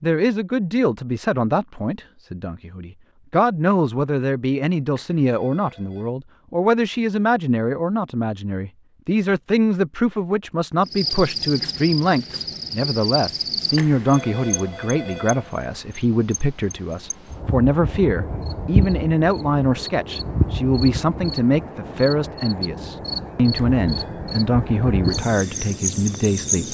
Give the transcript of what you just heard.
"There is a good deal to be said on that point," said Don Quixote. "God knows whether there be any Dulcinea or not in the world, or whether she is imaginary or not imaginary. These are things the proof of which must not be pushed to extreme lengths. Nevertheless, Señor Don Quixote would greatly gratify us if he would depict her to us, for never fear, even in an outline or sketch, she will be something to make the fairest envious." Came to an end, and Don Quixote retired to take his midday sleep.